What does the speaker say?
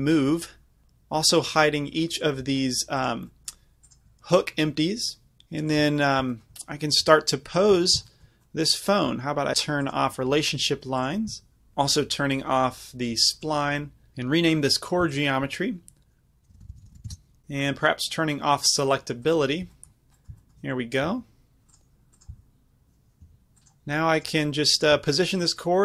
move, also hiding each of these hook empties. And then I can start to pose this phone. How about I turn off relationship lines, also turning off the spline, and rename this core geometry, and perhaps turning off selectability. Here we go. Now I can just position this core